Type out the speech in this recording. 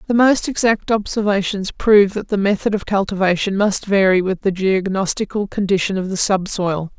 The most exact observations prove that the method of cultivation must vary with the geognostical condition of the subsoil.